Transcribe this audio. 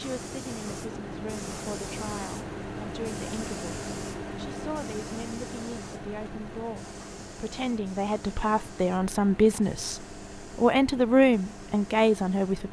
She was sitting in the prisoner's room before the trial, and during the interval, she saw these men looking in at the open door, pretending they had to pass there on some business, or enter the room and gaze on her with